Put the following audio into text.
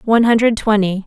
120